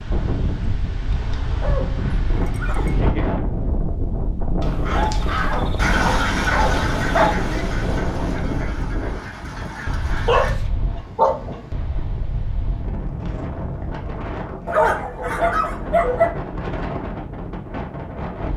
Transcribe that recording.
(no speech)